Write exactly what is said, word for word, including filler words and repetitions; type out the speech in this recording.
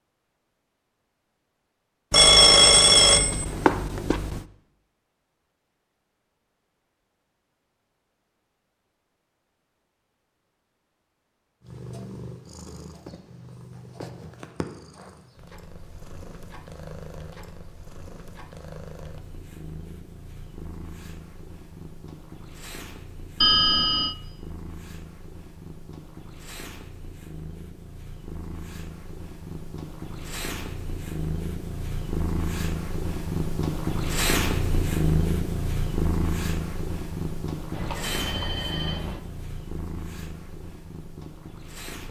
(no speech)